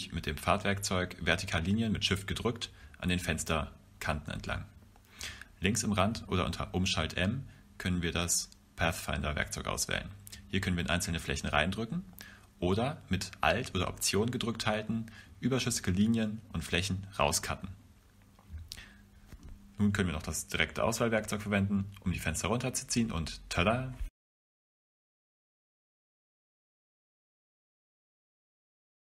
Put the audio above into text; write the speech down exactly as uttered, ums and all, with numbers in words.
mit dem Fahrtwerkzeug vertikal Linien mit Shift gedrückt an den Fensterkanten entlang. Links im Rand oder unter Umschalt M können wir das Pathfinder-Werkzeug auswählen. Hier können wir in einzelne Flächen reindrücken oder mit Alt oder Option gedrückt halten, überschüssige Linien und Flächen rauscutten. Nun können wir noch das direkte Auswahlwerkzeug verwenden, um die Fenster runterzuziehen und tada!